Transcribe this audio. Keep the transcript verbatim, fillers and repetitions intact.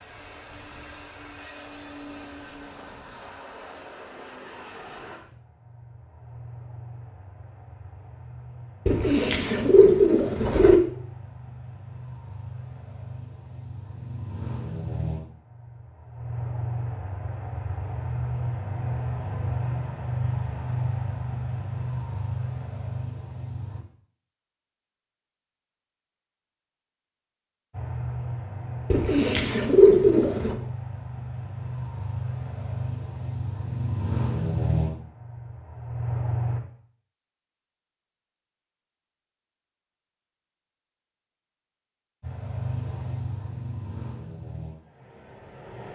(no speech)